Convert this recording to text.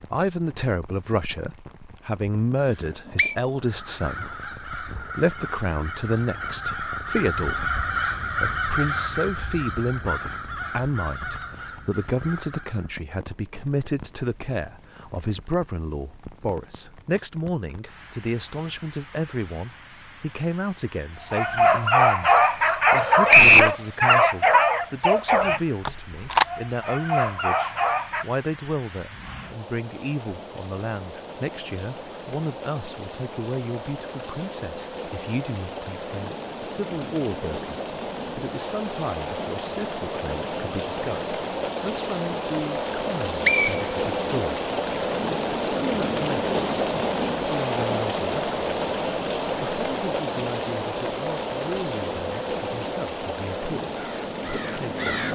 Ivan the Terrible of Russia, having murdered his eldest son, left the crown to the next, Fyodor, a prince so feeble in body and mind that the government of the country had to be committed to the care of his brother-in-law, Boris. Next morning, to the astonishment of everyone, he came out again safe and unharmed. I said to the lord of the castle, "The dogs have revealed to me, in their own language, why they dwell there and bring evil on the land. Next year, one of us will take away your beautiful princess if you do not take care." A civil war broke out, but it was some time before a suitable claimant could be discovered. This one is the common connected story. Some of that connected, equally reliable records. The focus is the idea that it was really connected himself when he appeared.